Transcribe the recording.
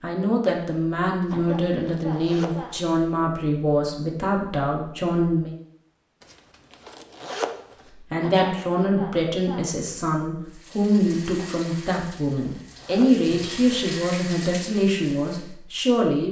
I know that the man murdered under the name of John Marbury was, without doubt, John May, and that Ronald Breton is his son, whom you took from that woman. Any rate, here she was, and her destination was, surely,